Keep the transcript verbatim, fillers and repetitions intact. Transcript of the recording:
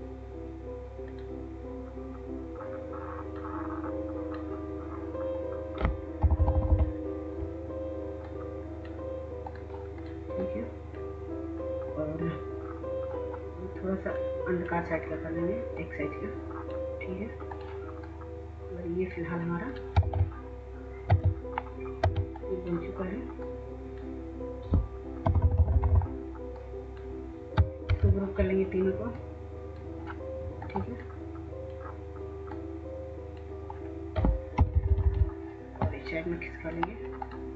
देखिए, और थोड़ा सा अंधकार साइड का कर लेंगे, एक साइड का, ठीक है। और ये फिलहाल हमारा ये बन चुका है। तो ग्रुप कर लेंगे तीनों को, ठीक है। और इस साइड में खिसका लेंगे।